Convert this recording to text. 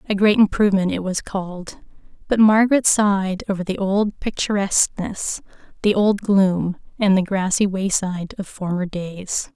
A great improvement it was called, but Margaret sighed over the old picturesqueness, the old gloom, and the grassy wayside of former days.